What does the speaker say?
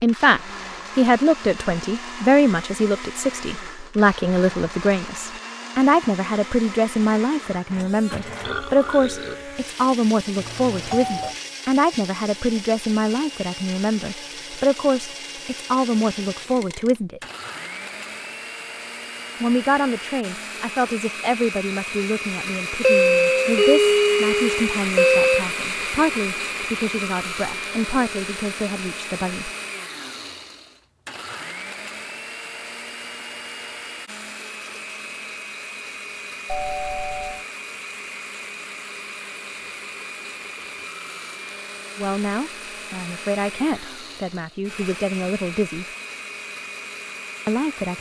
In fact, he had looked at 20 very much as he looked at 60, lacking a little of the grayness. And I've never had a pretty dress in my life that I can remember. But of course, it's all the more to look forward to, isn't it? And I've never had a pretty dress in my life that I can remember. But of course, it's all the more to look forward to, isn't it? When we got on the train, I felt as if everybody must be looking at me and pitying me. With this, Matthew's companion stopped talking, partly because she was out of breath, and partly because they had reached the buggy. Well now, I'm afraid I can't, said Matthew, who was getting a little dizzy. A life that I